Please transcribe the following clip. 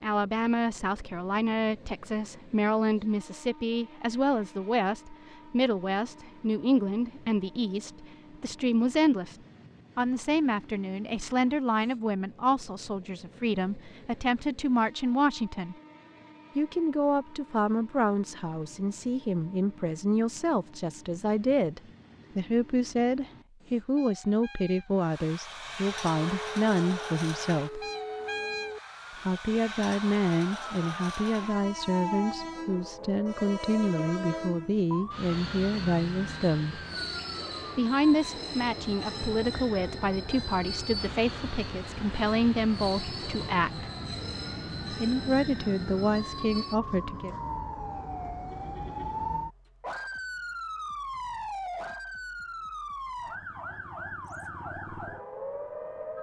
Alabama, South Carolina, Texas, Maryland, Mississippi, as well as the West, Middle West, New England, and the East, the stream was endless. On the same afternoon, a slender line of women, also soldiers of freedom, attempted to march in Washington. You can go up to Farmer Brown's house and see him in prison yourself, just as I did. The Hebrew said, "He who has no pity for others will find none for himself." Happy are thy men, and happy are thy servants, who stand continually before thee and hear thy wisdom. Behind this matching of political wits by the two parties stood the faithful pickets, compelling them both to act. In gratitude, the wise king offered to give.